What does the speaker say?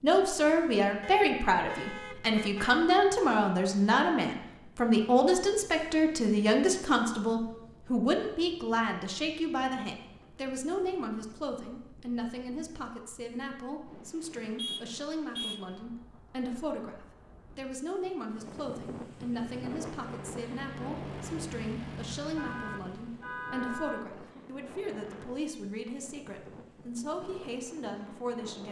No, sir, we are very proud of you. And if you come down tomorrow and there's not a man, from the oldest inspector to the youngest constable, who wouldn't be glad to shake you by the hand. There was no name on his clothing, and nothing in his pockets save an apple, some string, a shilling map of London, and a photograph. There was no name on his clothing, and nothing in his pockets save an apple, some string, a shilling map of London, and a photograph. He would fear that the police would read his secret, and so he hastened on before they should get